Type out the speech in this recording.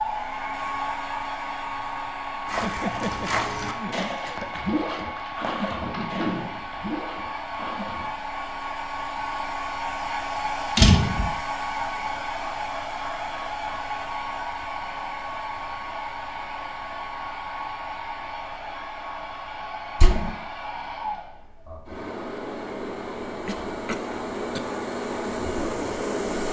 (no speech)